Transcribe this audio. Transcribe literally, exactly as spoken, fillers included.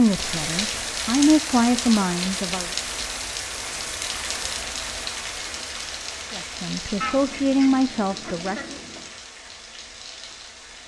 With clutter, I may quiet the minds of our to associating myself directly